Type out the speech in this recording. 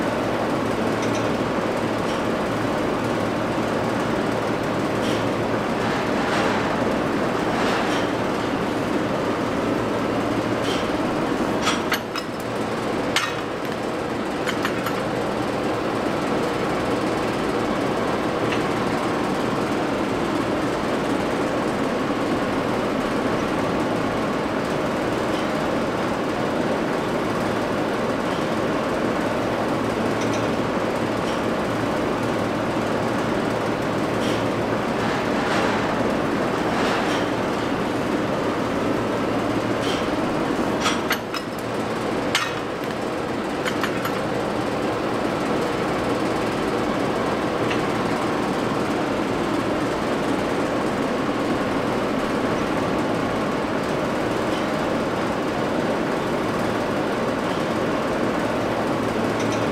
(no speech)